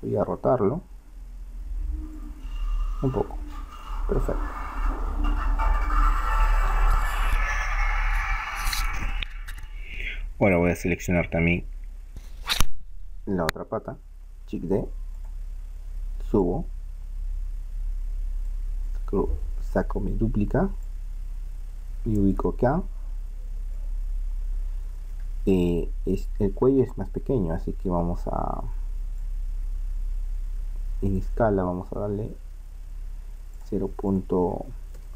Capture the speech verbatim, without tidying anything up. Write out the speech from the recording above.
Voy a rotarlo un poco. Perfecto. Ahora voy a seleccionar también la otra pata, Shift D, subo, saco, saco mi dúplica y ubico acá. Eh, es, el cuello es más pequeño, así que vamos a en escala vamos a darle cero punto